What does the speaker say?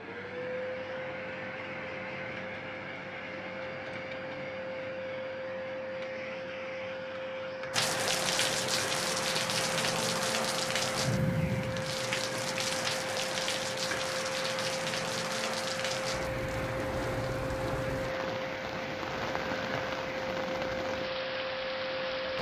(no speech)